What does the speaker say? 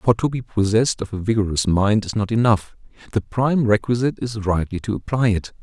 For to be possessed of a vigorous mind is not enough. The prime requisite is rightly to apply it.